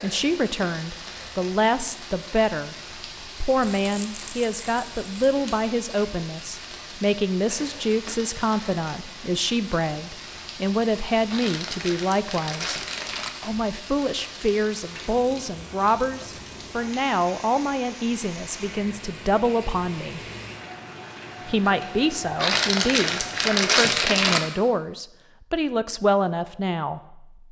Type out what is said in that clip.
And she returned, "The less, the better. Poor man, he has got but little by his openness, making Mrs. Jewkes his confidant, as she bragged, and would have had me to do likewise. Oh, my foolish fears of bulls and robbers! For now all my uneasiness begins to double upon me." "He might be so, indeed, when he first came in a doors, but he looks well enough now."